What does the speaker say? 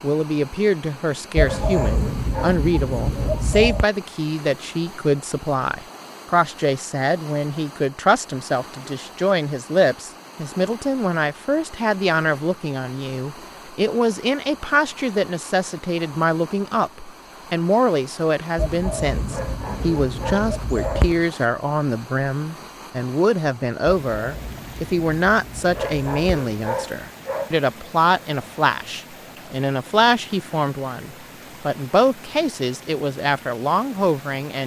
Willoughby appeared to her scarce human, unreadable, save by the key that she could supply. Crossjay said, when he could trust himself to disjoin his lips, "Miss Middleton, when I first had the honor of looking on you, it was in a posture that necessitated my looking up, and morally so it has been since." He was just where tears are on the brim, and would have been over, if he were not such a manly youngster. He did a plot in a flash, and in a flash he formed one. But in both cases it was after long hovering and